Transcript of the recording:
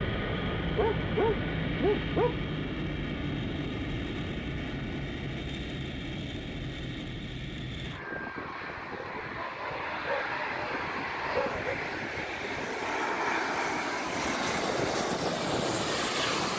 (no speech)